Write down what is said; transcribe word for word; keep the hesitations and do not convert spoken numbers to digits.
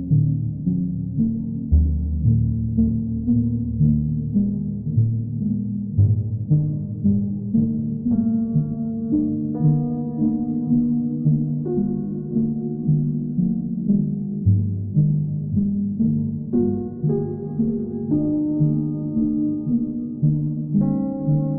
(no speech)